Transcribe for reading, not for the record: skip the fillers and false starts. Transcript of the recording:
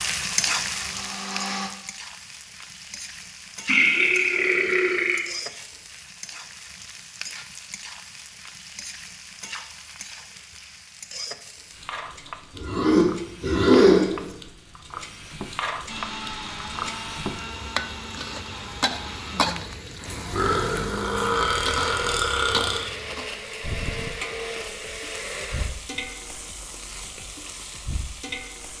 (no speech)